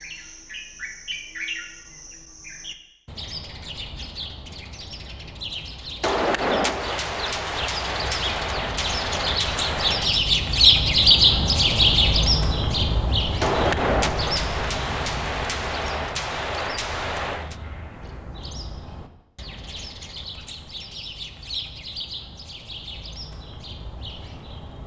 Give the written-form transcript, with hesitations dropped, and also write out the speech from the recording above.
(no speech)